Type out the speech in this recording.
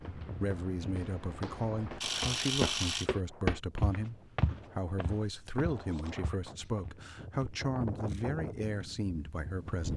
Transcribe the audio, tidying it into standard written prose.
Reverie is made up of recalling how she looked when she first burst upon him, how her voice thrilled him when she first spoke, how charmed the very air seemed by her presence.